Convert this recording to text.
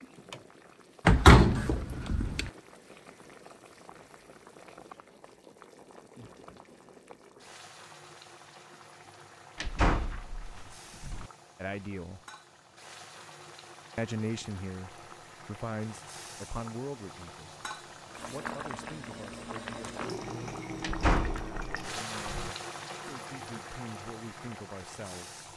Ideal. Imagination here refines upon worldly people. What others think of us will be deeply change what we think of ourselves.